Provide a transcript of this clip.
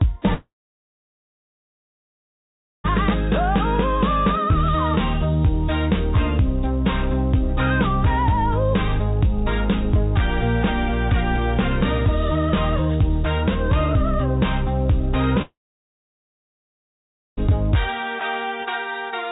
(no speech)